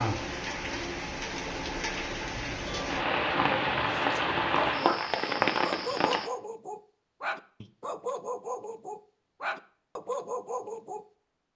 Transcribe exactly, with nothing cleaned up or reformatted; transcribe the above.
(no speech)